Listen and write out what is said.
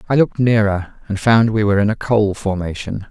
I looked nearer and found we were in a coal formation.